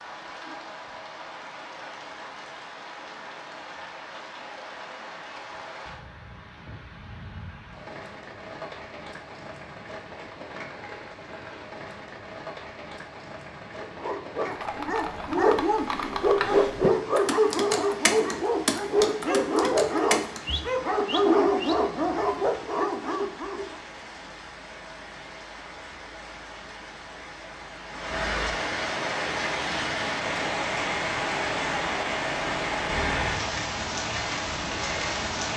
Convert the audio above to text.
(no speech)